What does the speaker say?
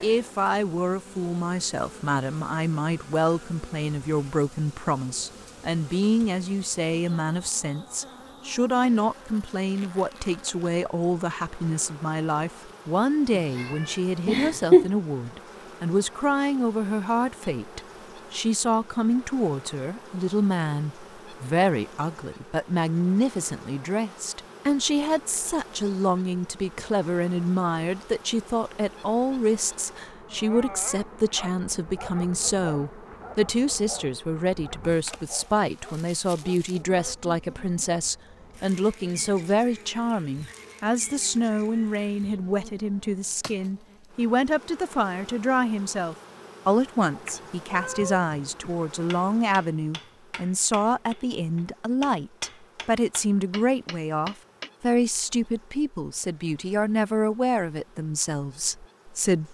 If I were a fool myself, madam, I might well complain of your broken promise, and being, as you say, a man of sense, should I not complain of what takes away all the happiness of my life? One day, when she had hid herself in a wood, and was crying over her hard fate, she saw coming towards her a little man, very ugly, but magnificently dressed. And she had such a longing to be clever and admired that she thought at all risks she would accept the chance of becoming so. The two sisters were ready to burst with spite when they saw Beauty dressed like a princess and looking so very charming. As the snow and rain had wetted him to the skin, he went up to the fire to dry himself. All at once he cast his eyes towards a long avenue and saw at the end a light, but it seemed a great way off. Very stupid people, said Beauty, are never aware of it themselves. Said